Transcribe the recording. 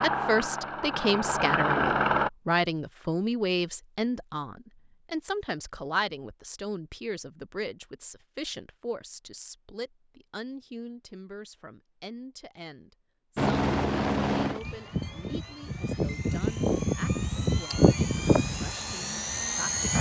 At first they came scattering in, riding the foamy waves end on, and sometimes colliding with the stone piers of the bridge with sufficient force to split the unhewn timbers from end to end, some laid open as neatly as though done with axe and wedge, rushing practically